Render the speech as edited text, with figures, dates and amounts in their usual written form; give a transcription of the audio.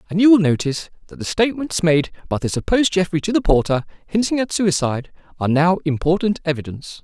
and you will notice that the statements made by the supposed Jeffrey to the porter hinting at suicide are now important evidence.